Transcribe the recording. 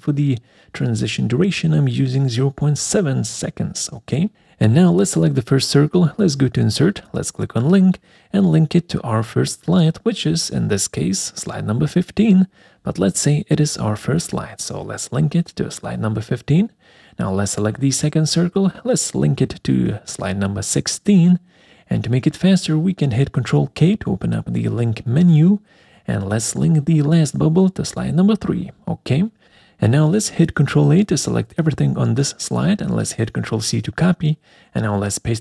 For the transition duration, I'm using 0.7 seconds, okay? And now let's select the first circle, let's go to Insert, let's click on Link, and link it to our first slide, which is, in this case, slide number 15. But let's say it is our first slide, so let's link it to slide number 15. Now let's select the second circle, let's link it to slide number 16. And to make it faster, we can hit Ctrl-K to open up the link menu. And let's link the last bubble to slide number 3, okay? And now let's hit Ctrl-A to select everything on this slide, and let's hit Ctrl-C to copy. And now let's paste